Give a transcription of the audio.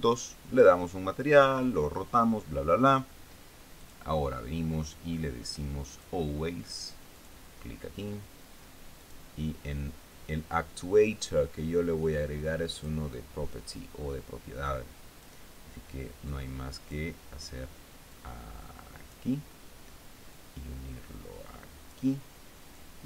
2, le damos un material, lo rotamos, bla bla bla. Ahora venimos y le decimos always, clic aquí, y en el actuator que yo le voy a agregar es uno de property o de propiedad, así que no hay más que hacer aquí y unirlo aquí.